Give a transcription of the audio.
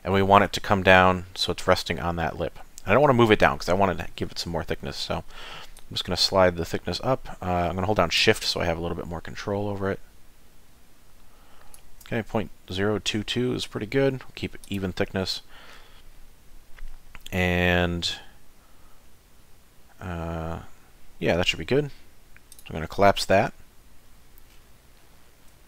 and we want it to come down so it's resting on that lip. I don't want to move it down because I want to give it some more thickness, so I'm just going to slide the thickness up. I'm going to hold down Shift so I have a little bit more control over it. Okay, 0.022 is pretty good. We'll keep it even thickness. And yeah, that should be good. So I'm going to collapse that.